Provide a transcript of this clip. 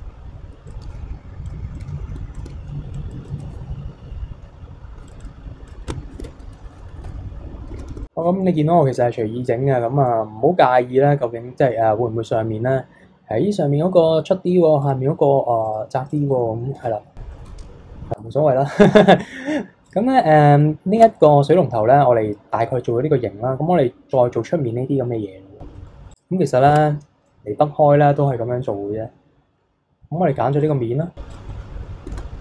咁你見到我其實係隨意整嘅，咁啊唔好介意啦。究竟即係會唔會上面咧？咦，上面嗰個出啲喎，下面嗰個窄啲喎，咁係啦，冇所謂啦。咁咧呢一個水龍頭咧，我哋大概做咗呢個型啦。咁我哋再做出面呢啲咁嘅嘢。咁其實咧離不開咧都係咁樣做嘅啫。咁我哋揀咗呢個面啦。